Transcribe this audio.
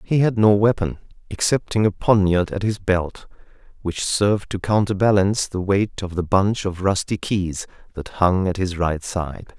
He had no weapon, excepting a poniard at his belt, which served to counterbalance the weight of the bunch of rusty keys that hung at his right side.